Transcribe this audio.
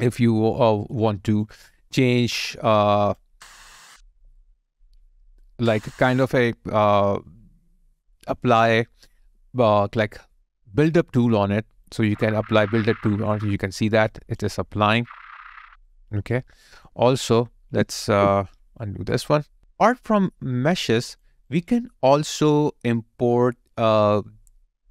if you want to change like kind of a apply like build up tool on it. So you can apply build up tool on it. You can see that it is applying. Okay. Also, let's undo this one. Apart from meshes, we can also import